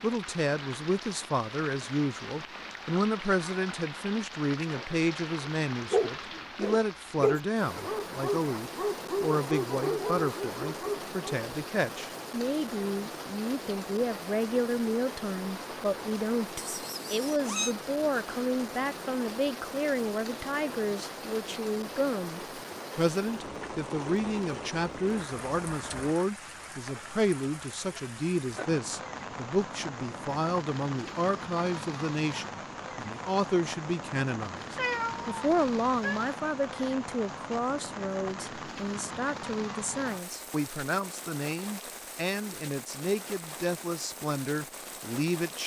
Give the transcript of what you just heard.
Little Tad was with his father, as usual, and when the president had finished reading a page of his manuscript, he let it flutter down, like a leaf, or a big white butterfly, for Tad to catch. Maybe you think we have regular mealtime, but we don't. It was the boar coming back from the big clearing where the tigers were chewing gum. President, if the reading of chapters of Artemus Ward is a prelude to such a deed as this, the book should be filed among the archives of the nation, and the author should be canonized. Before long, my father came to a crossroads, and he stopped to read the signs. We pronounce the name, and in its naked, deathless splendor, leave it